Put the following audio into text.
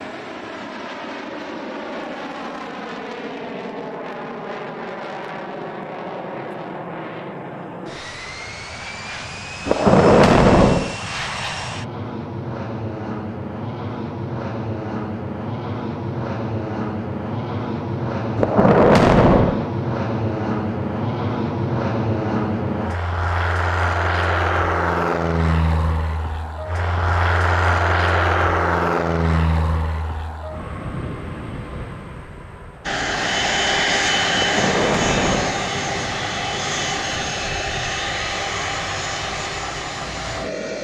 (no speech)